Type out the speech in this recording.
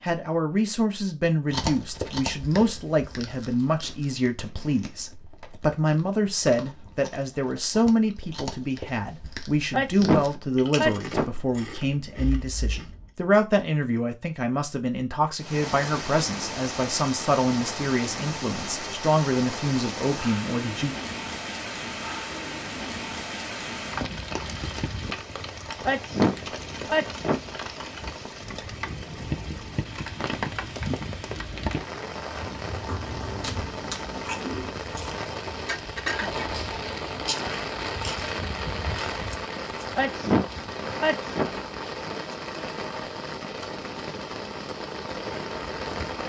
Had our resources been reduced, we should most likely have been much easier to please. But my mother said that as there were so many people to be had, we should do well to deliberate before we came to any decision. Throughout that interview, I think I must have been intoxicated by her presence, as by some subtle and mysterious influence, stronger than the fumes of opium or the jute.